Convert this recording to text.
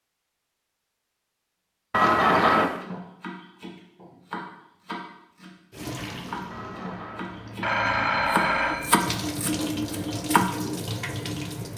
(no speech)